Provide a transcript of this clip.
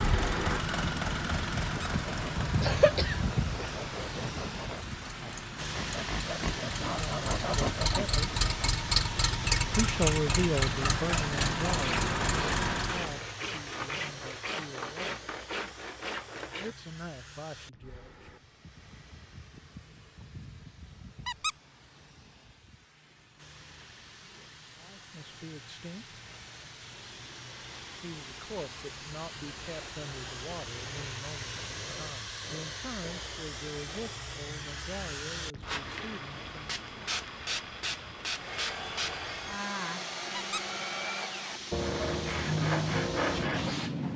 We shall reveal the burning reality of It's enough, acho, George. Life must be extinct. See, the corpse not be kept under the water many moments at a time. The inference was irresistible that Dahlia was receding from the shore.